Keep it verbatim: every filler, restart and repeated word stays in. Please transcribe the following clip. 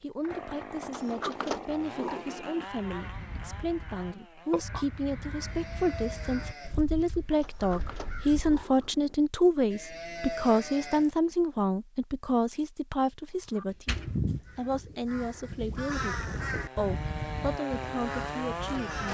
He only practices magic for the benefit of his own family, explained Bungle, who was keeping at a respectful distance from the little black dog. "He is unfortunate in two ways, because he has done something wrong, and because he is deprived of his liberty." I was envious of Lady Ulrich. Oh, what on account of you or Jimmy,